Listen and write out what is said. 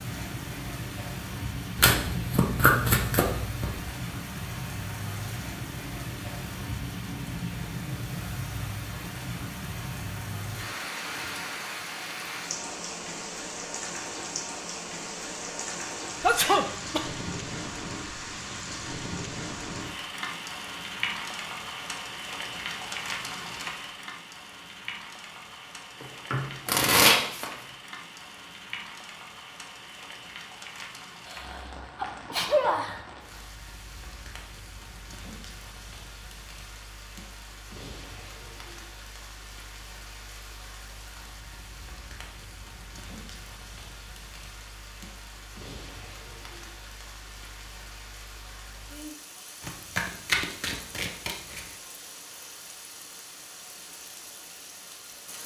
(no speech)